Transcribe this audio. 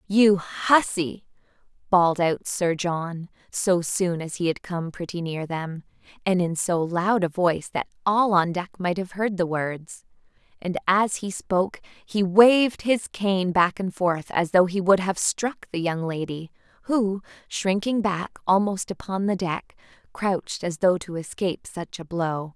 "You hussy!" bawled out Sir John, so soon as he had come pretty near them, and in so loud a voice that all on deck might have heard the words. And as he spoke, he waved his cane back and forth as though he would have struck the young lady, who, shrinking back almost upon the deck, crouched as though to escape such a blow.